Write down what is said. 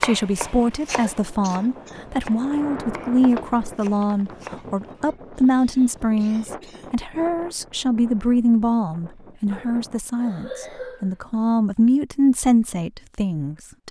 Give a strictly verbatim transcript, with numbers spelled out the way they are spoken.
She shall be sportive as the fawn, that wild with glee across the lawn, or up the mountain springs, and hers shall be the breathing balm, and hers the silence, and the calm of mute insensate things.